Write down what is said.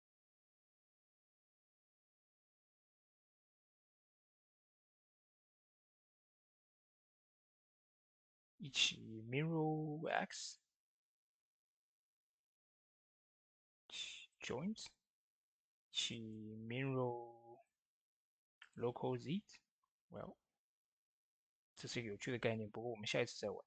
一起 mirror x joint 一起 mirror local z。well， 这是一个有趣的概念，不过我们下一次再玩。